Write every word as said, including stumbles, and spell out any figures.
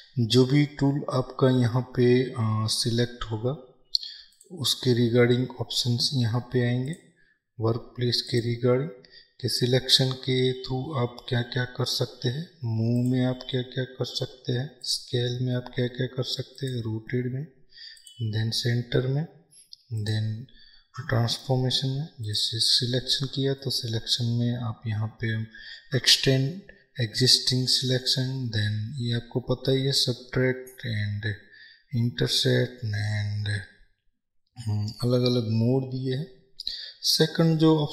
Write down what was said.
जो भी टूल आपका यहाँ पे सिलेक्ट होगा उसके रिगार्डिंग ऑप्शंस यहाँ पे आएंगे। वर्क प्लेस के रिगार्डिंग के सिलेक्शन के थ्रू आप क्या क्या कर सकते हैं, मूव में आप क्या क्या कर सकते हैं, स्केल में आप क्या क्या कर सकते हैं, रोटेट में, देन सेंटर में, देन ट्रांसफॉर्मेशन में। जैसे सिलेक्शन किया तो सिलेक्शन में आप यहाँ पे एक्सटेंड एग्जिस्टिंग सिलेक्शन, देन ये आपको पता ही है सबट्रैक्ट एंड इंटरसेक्ट एंड अलग अलग मोड दिए हैं। सेकंड जो